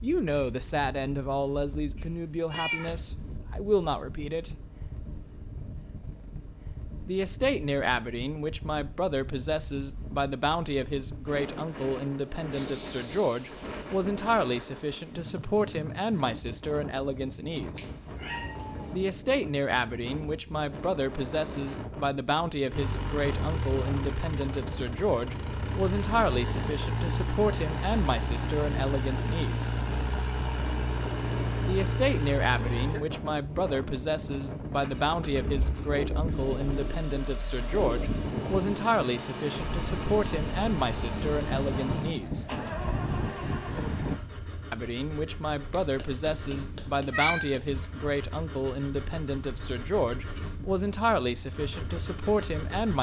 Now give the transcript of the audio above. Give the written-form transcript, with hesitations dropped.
You know the sad end of all Leslie's connubial happiness. I will not repeat it. The estate near Aberdeen, which my brother possesses by the bounty of his great uncle independent of Sir George, was entirely sufficient to support him and my sister in elegance and ease. The estate near Aberdeen, which my brother possesses by the bounty of his great uncle independent of Sir George, was entirely sufficient to support him and my sister in elegance and ease. The estate near Aberdeen, which my brother possesses by the bounty of his great uncle independent of Sir George, was entirely sufficient to support him and my sister in elegance and ease. Aberdeen, which my brother possesses by the bounty of his great uncle independent of Sir George, was entirely sufficient to support him and my